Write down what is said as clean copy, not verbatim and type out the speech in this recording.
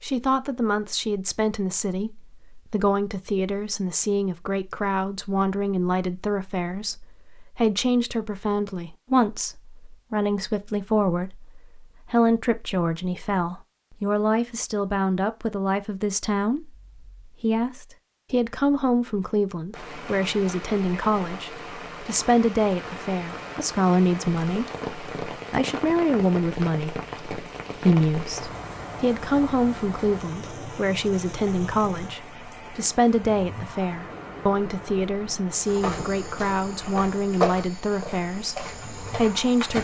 She thought that the months she had spent in the city, the going to theaters and the seeing of great crowds wandering in lighted thoroughfares, had changed her profoundly. Once, running swiftly forward, Helen tripped George and he fell. "Your life is still bound up with the life of this town?" he asked. He had come home from Cleveland, where she was attending college, to spend a day at the fair. "A scholar needs money. I should marry a woman with money," he mused. He had come home from Cleveland, where she was attending college, to spend a day at the fair, going to theaters and the seeing of great crowds wandering in lighted thoroughfares, had changed her